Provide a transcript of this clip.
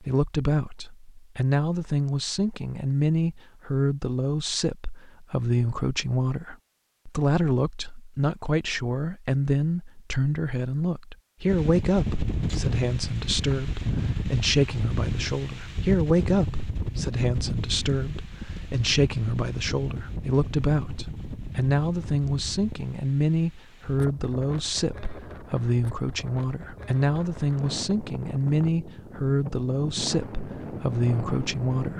They looked about, and now the thing was sinking, and Minnie heard the low sip of the encroaching water. The latter looked, not quite sure, and then turned her head and looked. "Here, wake up," said Hansen, disturbed, and shaking her by the shoulder. "Here, wake up," said Hansen, disturbed, and shaking her by the shoulder. They looked about, and now the thing was sinking, and Minnie heard the low sip of the encroaching water. And now the thing was sinking, and Minnie heard the low sip of the encroaching water.